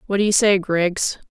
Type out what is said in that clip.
What do you say, Griggs?